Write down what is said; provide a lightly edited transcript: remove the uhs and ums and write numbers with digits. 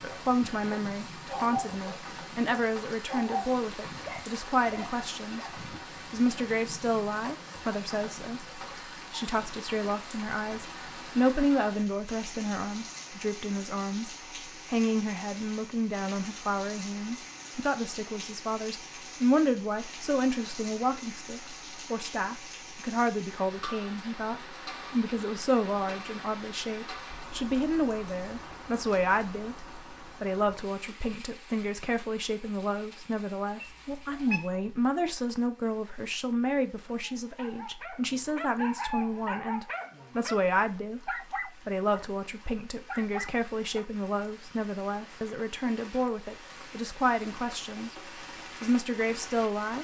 that clung to my memory, haunted me, and ever as it returned it bore with it the disquieting question, "Is Mr. Graves still alive? Mother says so." She tossed his tray aloft in her eyes, and opening the oven door thrust in her arm, drooped in his arms, hanging her head and looking down on her floury hands. He thought the stick was his father's, and wondered why so interesting a walking stick, or staff, it could hardly be called a cane, he thought, because it was so large and oddly shaped, should be hidden away there. "That's the way I'd do." But he loved to watch her pink tipped fingers carefully shaping the loaves, nevertheless. "Well, anyway, Mother says no girl of hers shall marry before she's of age, and she says that means 21, and—" "That's the way I'd do." But he loved to watch her pink tipped fingers carefully shaping the loaves, nevertheless. As it returned it bore with it the disquieting question, "Is Mr. Graves still alive?